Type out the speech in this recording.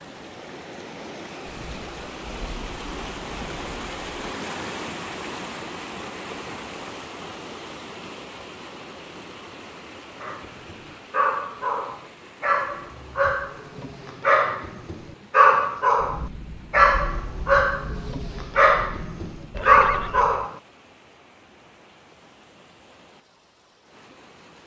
(no speech)